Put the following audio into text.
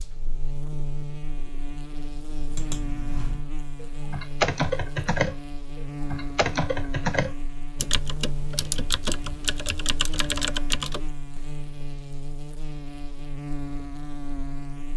(no speech)